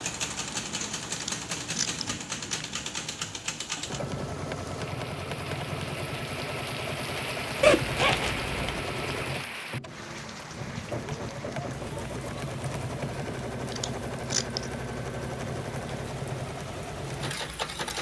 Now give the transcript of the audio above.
(no speech)